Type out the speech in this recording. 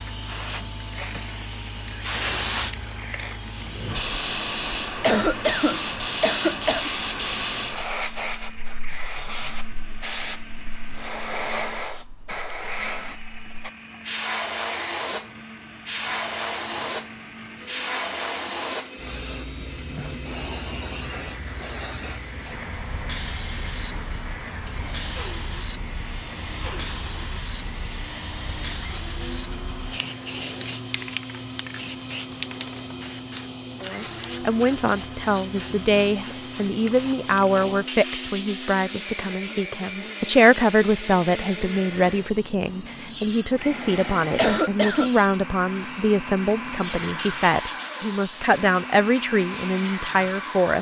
and went on to tell that the day and even the hour were fixed when his bride was to come and seek him. A chair covered with velvet had been made ready for the king, and he took his seat upon it, and looking round upon the assembled company, he said, "You must cut down every tree in an entire forest